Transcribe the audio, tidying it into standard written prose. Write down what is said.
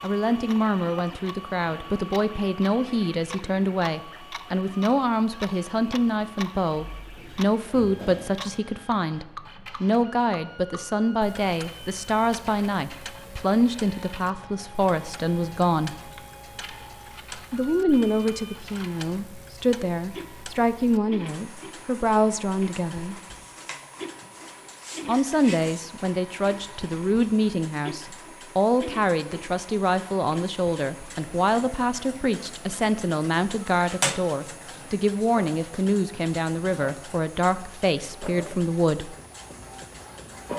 A relenting murmur went through the crowd, but the boy paid no heed as he turned away, and with no arms but his hunting knife and bow, no food but such as he could find, no guide but the sun by day, the stars by night, plunged into the pathless forest and was gone. The woman went over to the piano, stood there, striking one note, her brows drawn together. On Sundays, when they trudged to the rude meeting house, all carried the trusty rifle on the shoulder, and while the pastor preached, a sentinel mounted guard at the door to give warning if canoes came down the river or a dark face peered from the wood.